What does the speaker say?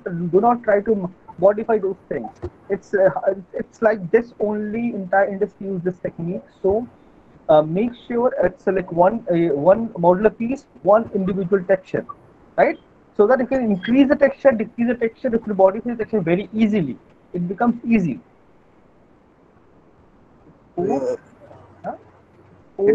not try to modify those things. It's like this only. Entire industry use this technique. So make sure it's like one modular piece, one individual texture, right? So that you can increase the texture, decrease the texture, if you modify the texture very easily, it becomes easy.